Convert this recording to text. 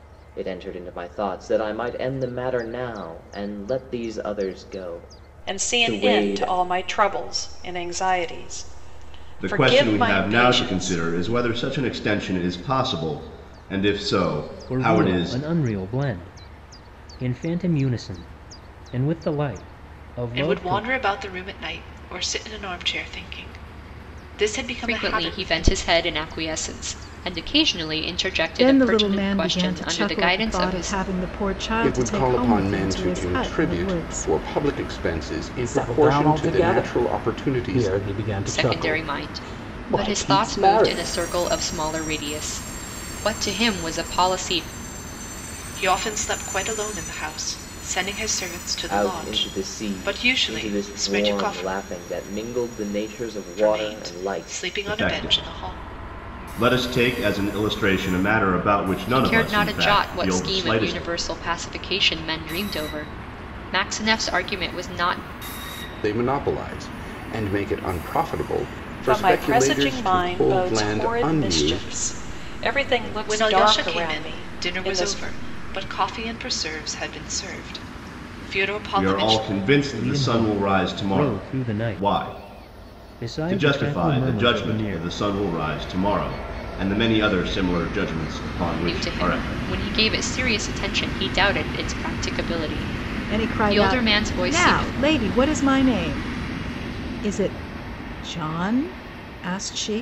It entered into my thoughts that I might end the matter now, and let these others go. And see an end to all my troubles and anxieties. The question we have now to consider is whether such an extension is possible, and if so, how it is an unreal blend, in phantom unison, and with the light of and would wander about the room at night, or sit in an armchair thinking. This had become frequently a habit. He bent his head in acquiescence, and occasionally interjected a pertinent question under the guidance of his... It would call upon men to contribute for public expenses in proportion to the natural opportunities. Here he began to secondary mind, but his thoughts moved in a circle of smaller radius. What to him was a policy? He often slept quite alone in the house, sending his servants to the lodge, into the sea, but usually into this warm laughing that mingled the natures of water and light, sleeping on a bench in the hall. Let us take as an illustration a matter about which none of us, cared not a jot what scheme of universal pacification men dreamed over. Maxineff's argument was not... They monopolize and make it unprofitable for speculators to hold land unused. Everything looks dark around me. Dinner was over, but coffee and preserves had been served. Fyodor Pavlovich... We are all convinced that the sun will rise tomorrow. Why? To justify the judgment that the sun will rise tomorrow, and the many other similar judgments upon which are... When he gave it serious attention, he doubted its practicability. And he cried out, the older man's voice "Now, lady, what is my name?" "Is it John?" asked she.